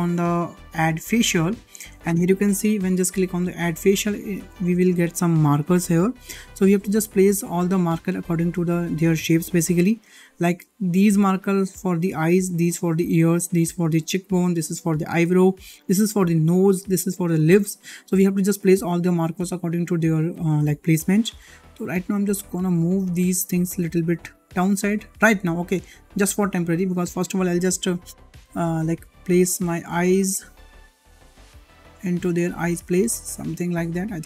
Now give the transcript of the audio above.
on the add facial, and here you can see when just click on the add facial, we will get some markers here. So we have to just place all the marker according to their shapes, basically like these markers for the eyes, these for the ears, these for the cheekbone, this is for the eyebrow, this is for the nose, this is for the lips. So we have to just place all the markers according to their like placement. So right now I'm just gonna move these things a little bit downside right now, okay, just for temporary, because first of all I'll just like place my eyes into their eyes place, something like that. I